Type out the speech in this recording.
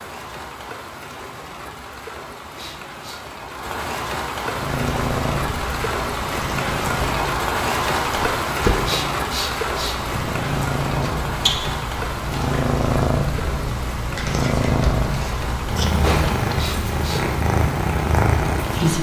(no speech)